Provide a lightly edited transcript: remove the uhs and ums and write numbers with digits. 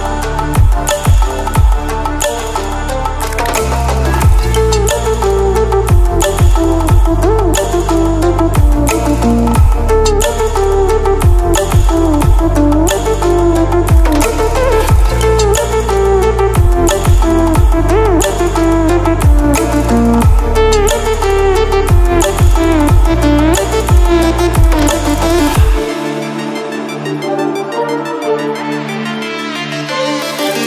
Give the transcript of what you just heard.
(no speech)